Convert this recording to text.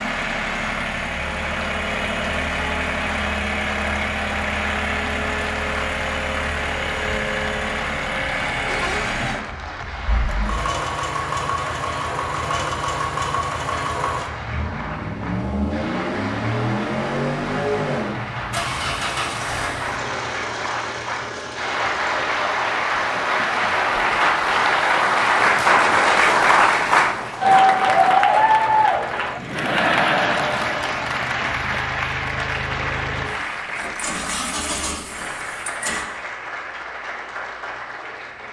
(no speech)